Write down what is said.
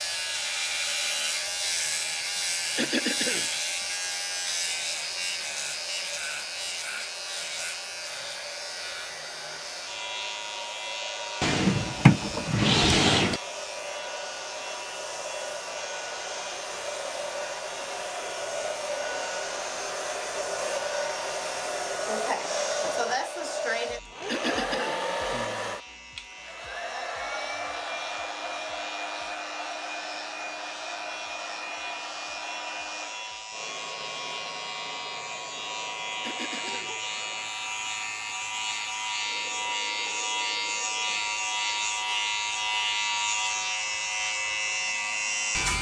So that's the straightest.